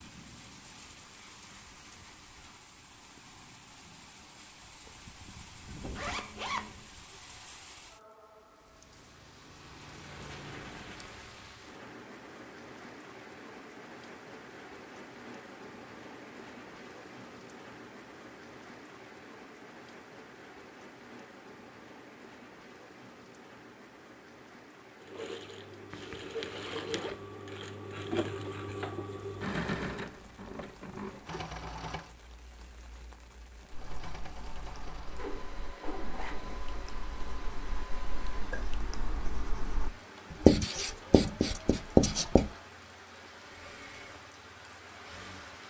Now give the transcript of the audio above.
(no speech)